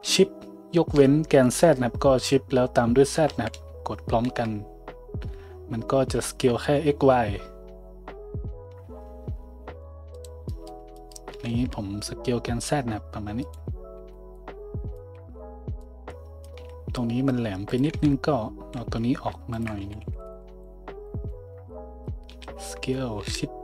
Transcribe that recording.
ชิปยกเว้นแกน z นะครับก็ชิปแล้วตามด้วย z นะครับกดพร้อมกันมันก็จะสเกลแค่ x y นี้ผมสเกลแกน z นะครับประมาณนี้ตรงนี้มันแหลมไปนิดนึงก็เอาตัวนี้ออกมาหน่อยนึงสเกลชิป